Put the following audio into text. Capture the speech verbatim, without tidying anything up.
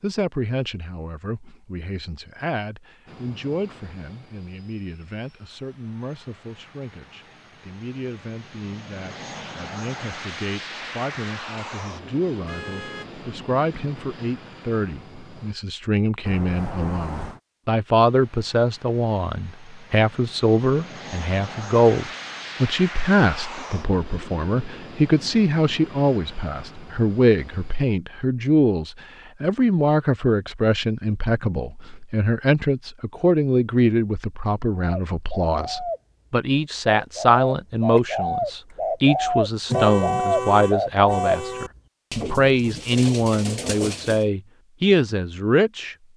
This apprehension, however, we hasten to add, enjoyed for him, in the immediate event, a certain merciful shrinkage, the immediate event being that, at Lancaster Gate, five minutes after his due arrival, prescribed him for eight thirty. Missus Stringham came in alone. Thy father possessed a wand, half of silver and half of gold. When she passed the poor performer, he could see how she always passed, her wig, her paint, her jewels, every mark of her expression impeccable, and her entrance accordingly greeted with the proper round of applause. But each sat silent and motionless. Each was a stone as white as alabaster. Praise anyone, they would say. He is as rich